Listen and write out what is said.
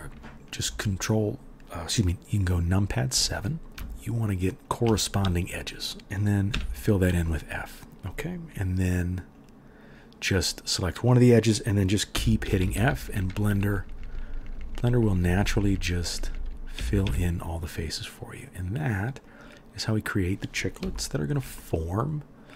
just control, you can go numpad 7. You want to get corresponding edges, and then fill that in with F, okay? And then just select one of the edges, and then just keep hitting F, and Blender will naturally just fill in all the faces for you. And that is how we create the chiclets that are going to form